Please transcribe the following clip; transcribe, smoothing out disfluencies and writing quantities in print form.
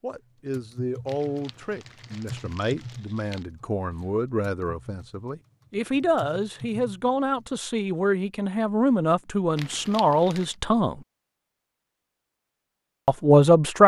"What is the old trick, Mr. Mate?" demanded Cornwood rather offensively. "If he does, he has gone out to see where he can have room enough to unsnarl his tongue." Was abstracted.